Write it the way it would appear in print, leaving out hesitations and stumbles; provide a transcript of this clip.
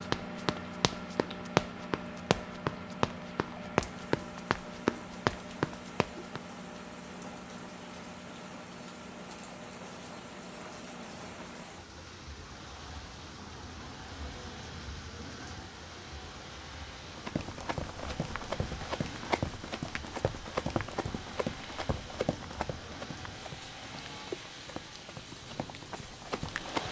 (no speech)